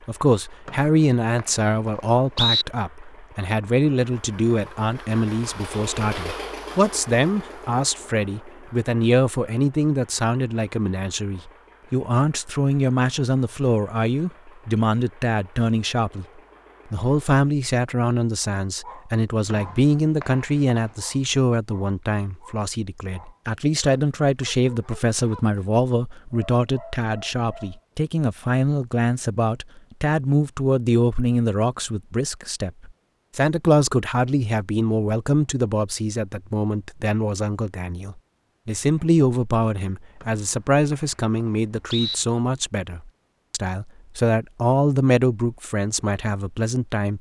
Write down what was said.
Of course, Harry and Aunt Sarah were all packed up and had very little to do at Aunt Emily's before starting. "What's them?" asked Freddie, with an ear for anything that sounded like a menagerie. "You aren't throwing your matches on the floor, are you?" demanded Tad, turning sharply. The whole family sat around on the sands, and it was like being in the country and at the seashore at the one time, Flossie declared. "At least I didn't try to shave the professor with my revolver," retorted Tad sharply. Taking a final glance about, Tad moved toward the opening in the rocks with brisk step. Santa Claus could hardly have been more welcome to the Bobbseys at that moment than was Uncle Daniel. They simply overpowered him, as the surprise of his coming made the treat so much better, so that all the Meadowbrook friends might have a pleasant time